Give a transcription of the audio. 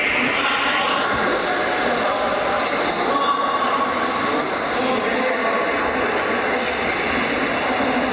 (no speech)